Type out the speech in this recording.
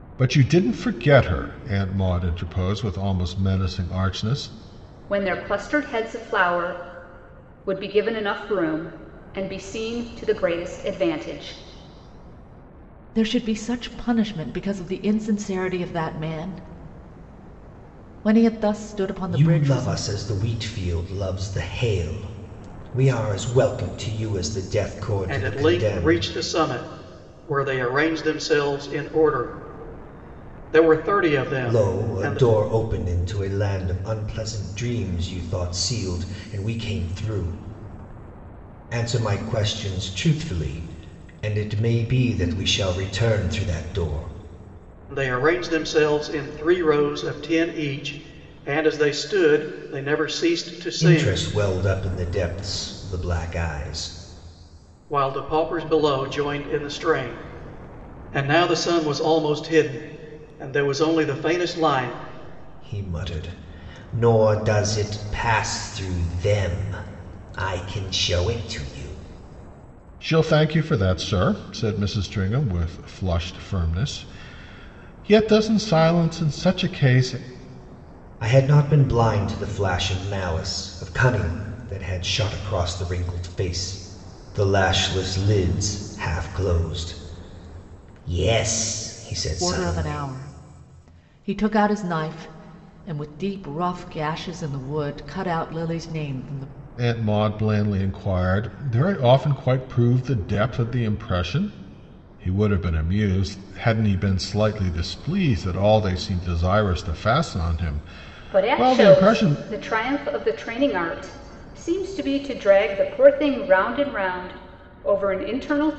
But you didn't forget her, Aunt Maud interposed with almost menacing archness. When their clustered heads of flower would be given enough room and be seen to the greatest advantage. There should be such punishment because of the insincerity of that man. When he had thus stood upon the bridge... You love us as the wheat field loves the hail. We are as welcome to you as the death cord to the condemned. And at length reached the summit, where they arranged themselves in order. There were 30 of them. Lo, a door opened into a land of unpleasant dreams you thought sealed, and we came through. Answer my questions truthfully, and it may be that we shall return through that door. They arranged themselves in 3 rows of 10 each, and as they stood, they never ceased to sing. Interest welled up in the depths of the black eyes, while the paupers below joined in the strain. And now the sun was almost hidden, and there was only the faintest line. He muttered, nor does it pass through them. I can show it to you. She'll thank you for that, sir, said Mrs. Stringham with flushed firmness. Yet doesn't silence in such a case... I had not been blind to the flash of malice, of cunning, that had shot across the wrinkled face, the lashless lids half closed. Yes, he said suddenly. 1/4 of an hour. He took out his knife, and with deep, rough gashes in the wood, cut out Lily's name from the... Aunt Maud blandly inquired, very often quite proved the depth of the impression. He would have been amused, hadn't he been slightly displeased that all they seemed desirous to fasten on him. But the triumph of the training art seems to be to drag the poor thing round and round over an internal